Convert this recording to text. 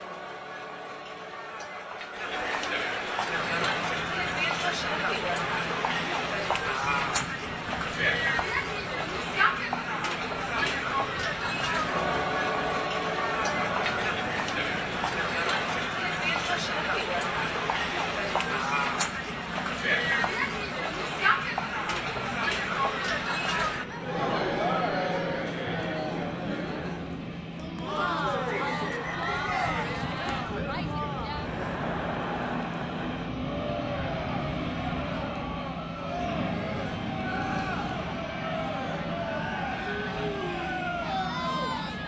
(no speech)